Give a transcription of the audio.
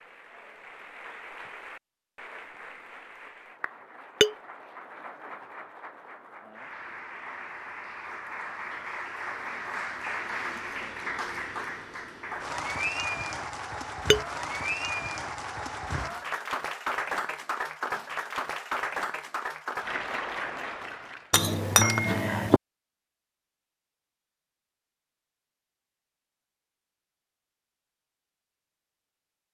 (no speech)